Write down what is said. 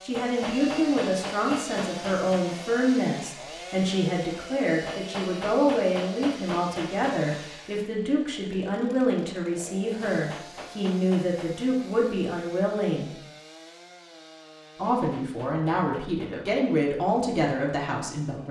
She had imbued him with a strong sense of her own firmness, and she had declared that she would go away and leave him altogether if the Duke should be unwilling to receive her. He knew that the Duke would be unwilling. Often before, and now repeated, of getting rid altogether of the house in Belgrade.